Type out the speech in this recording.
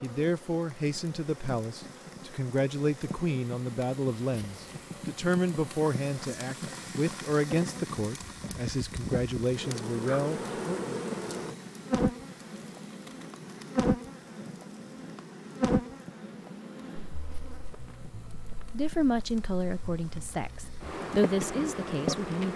He therefore hastened to the palace to congratulate the queen on the Battle of Lens, determined beforehand to act with or against the court, as his congratulations were well. Differ much in color according to sex, though this is the case with many